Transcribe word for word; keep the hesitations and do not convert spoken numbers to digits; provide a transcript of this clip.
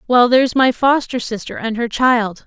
Well, there's my foster sister and her child.